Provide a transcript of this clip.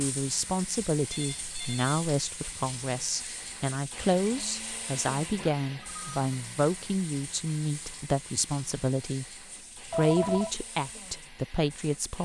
The responsibility now rests with Congress, and I close, as I began, by invoking you to meet that responsibility, bravely to act the Patriots' part.